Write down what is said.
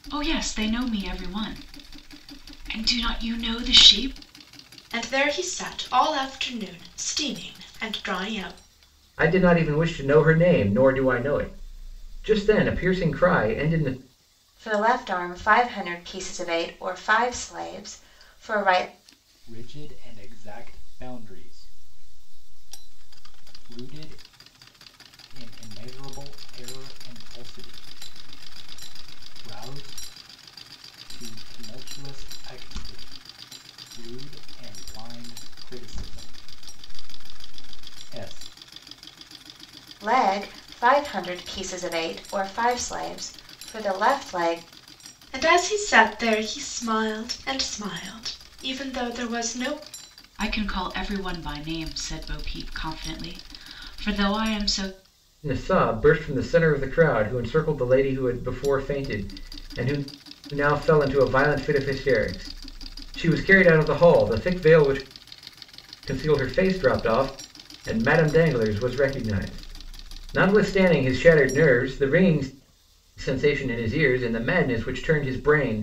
Oh yes, they know me every one. And do not you know the sheep? And there he sat all afternoon, steaming and drying out. I did not even wish to know her name, nor do I know it. Just then a piercing cry ended in For the left arm, 500 pieces of 8, or 5 slaves, for a right. Rigid and exact boundaries, rooted in immeasurable error and falsity, roused to tumultuous activity, rude and blind criticism. S. Leg, 500 pieces of 8, or 5 slaves, for the left leg. And as he sat there he smiled and smiled, even though there was no... I can call everyone by name, said Bo Peep confidently, for though I am so... And a sob burst from the center of the crowd, who encircled the lady who had before fainted, and who now fell into a violent fit of hysterics. She was carried out of the hall, the thick veil which concealed her face dropped off, and Madame Danglars was recognized. Notwithstanding his shattered nerves, the ringing sensation in his ears, and the madness which turned his brain